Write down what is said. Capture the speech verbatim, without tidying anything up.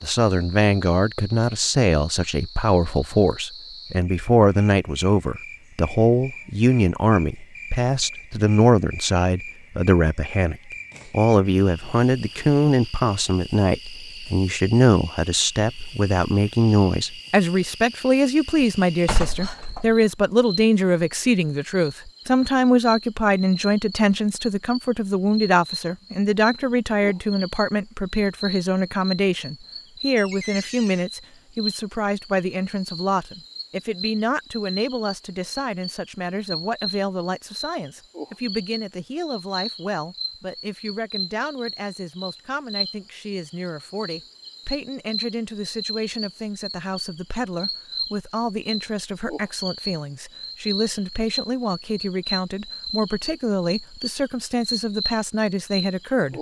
The Southern vanguard could not assail such a powerful force, and before the night was over, the whole Union Army passed to the northern side of the Rappahannock. All of you have hunted the coon and possum at night, and you should know how to step without making noise. As respectfully as you please, my dear sister. There is but little danger of exceeding the truth. Some time was occupied in joint attentions to the comfort of the wounded officer, and the doctor retired to an apartment prepared for his own accommodation. Here, within a few minutes, he was surprised by the entrance of Lawton. If it be not to enable us to decide in such matters, of what avail the lights of science? If you begin at the heel of life, well, but if you reckon downward, as is most common, I think she is nearer forty. Peyton entered into the situation of things at the house of the peddler, with all the interest of her excellent feelings. She listened patiently while Katie recounted, more particularly, the circumstances of the past night as they had occurred.